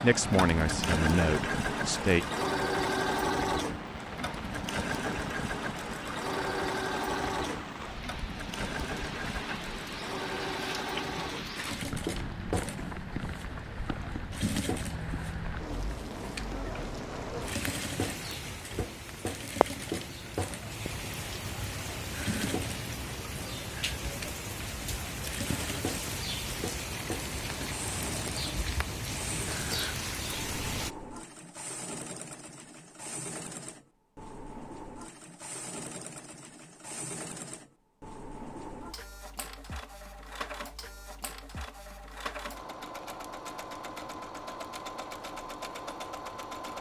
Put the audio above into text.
Next morning I sent him a note to state,